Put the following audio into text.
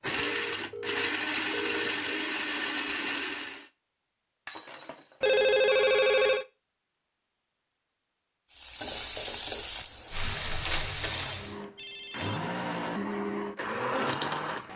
(no speech)